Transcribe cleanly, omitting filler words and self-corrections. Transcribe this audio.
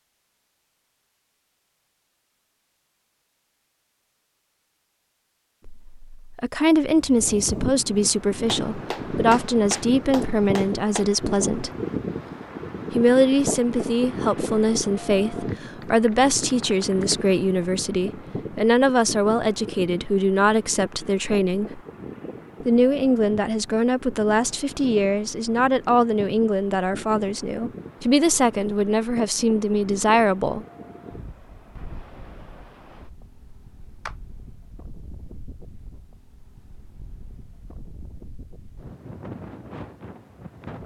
A kind of intimacy supposed to be superficial, but often as deep and permanent as it is pleasant. Humility, sympathy, helpfulness, and faith are the best teachers in this great university, and none of us are well educated who do not accept their training. The New England that has grown up with the last 50 years is not at all the New England that our fathers knew. To be the second would never have seemed to me desirable.